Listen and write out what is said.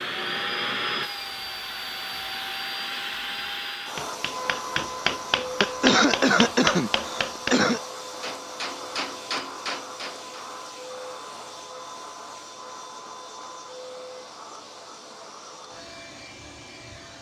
(no speech)